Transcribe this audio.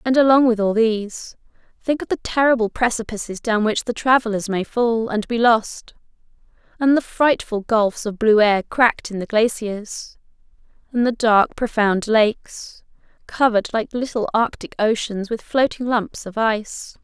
And along with all these, think of the terrible precipices down which the travellers may fall and be lost, and the frightful gulfs of blue air cracked in the glaciers, and the dark, profound lakes, covered like little Arctic oceans with floating lumps of ice.